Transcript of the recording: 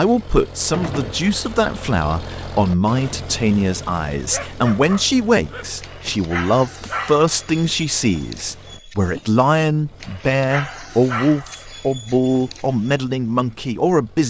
I will put some of the juice of that flower on my Titania's eyes, and when she wakes, she will love the first thing she sees, were it lion, bear, or wolf, or bull, or meddling monkey, or a busy